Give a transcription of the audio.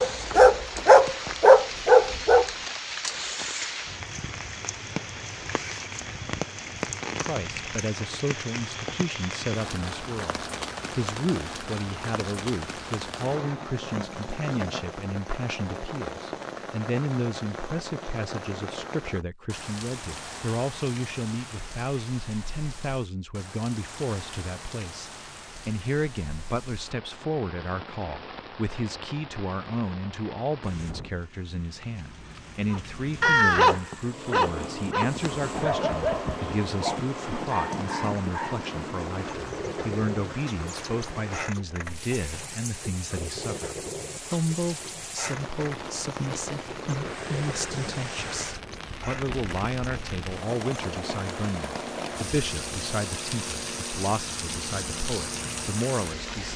Christ, but as a social institution set up in this world. His roof, what he had of a roof, was all in Christians' companionship and impassioned appeals. And then in those impressive passages of Scripture that Christian read to, here also you shall meet with thousands and 10,000s who have gone before us to that place. And here again, Butler steps forward at our call, with his key to our own and to all Bunyan's characters in his hand. And in 3 familiar and fruitful words, he answers our question and gives us food for thought and solemn reflection for a lifetime. He learned obedience both by the things that he did and the things that he suffered. Humble, simple, submissive, and ostentatious. Butler will lie on our table all winter beside Bunyan, the bishop beside the tinker, the philosopher beside the poet, the moralist beside